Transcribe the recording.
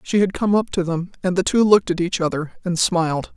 She had come up to them, and the two looked at each other and smiled.